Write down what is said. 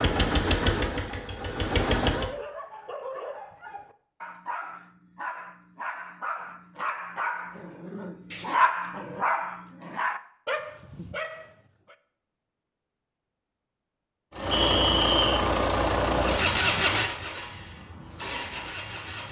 (no speech)